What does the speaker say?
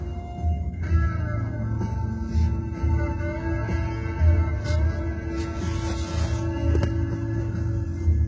(no speech)